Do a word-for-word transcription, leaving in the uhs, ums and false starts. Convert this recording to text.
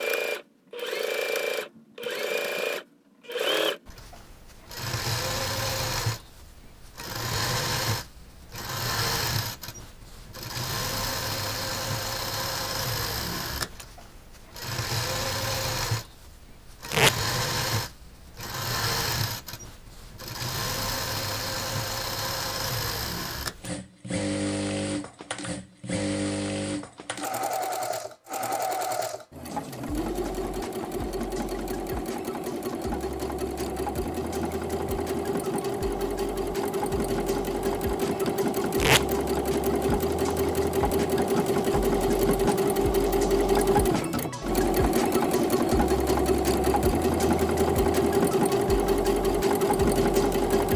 (no speech)